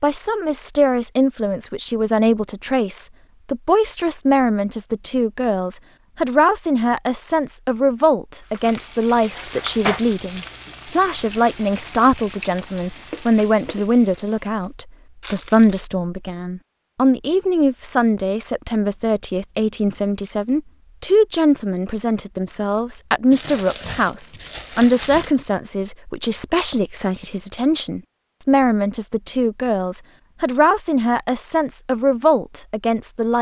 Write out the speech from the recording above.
By some mysterious influence which she was unable to trace, the boisterous merriment of the two girls had roused in her a sense of revolt against the life that she was leading. A flash of lightning startled the gentlemen when they went to the window to look out. The thunderstorm began. On the evening of Sunday, September 30th, 1877, 2 gentlemen presented themselves at Mr. Rook's house, under circumstances which especially excited his attention. The merriment of the 2 girls had roused in her a sense of revolt against the life